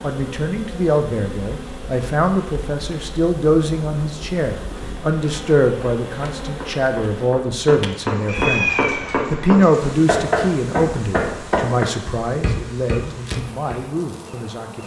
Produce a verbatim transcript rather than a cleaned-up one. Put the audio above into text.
On returning to the albergue, I found the professor still dozing on his chair, undisturbed by the constant chatter of all the servants and their friends. Peppino produced a key and opened it. To my surprise, it led into my room. It was occupied